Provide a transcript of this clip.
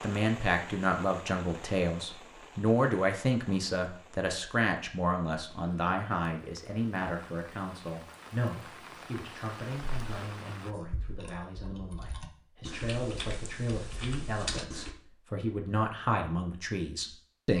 The Man Pack do not love jungled tales. Nor do I think, Misa, that a scratch, more or less, on thy hide is any matter for a council. No, he was trumpeting and running and roaring through the valleys in the moonlight. His trail was like the trail of 3 elephants, for he would not hide among the trees.